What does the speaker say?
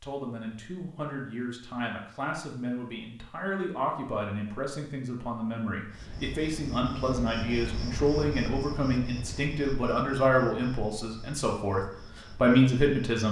told them that in 200 years' time, a class of men would be entirely occupied in impressing things upon the memory, effacing unpleasant ideas, controlling and overcoming instinctive but undesirable impulses, and so forth, by means of hypnotism,